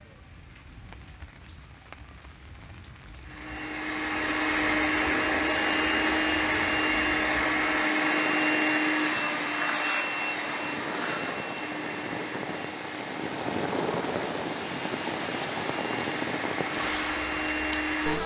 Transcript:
(no speech)